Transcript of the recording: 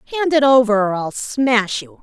Hand it over or I'll smash you.